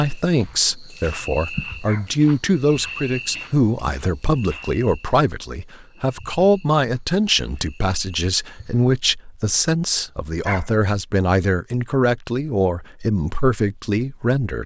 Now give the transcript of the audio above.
My thanks, therefore, are due to those critics who, either publicly or privately, have called my attention to passages in which the sense of the author has been either incorrectly or imperfectly rendered.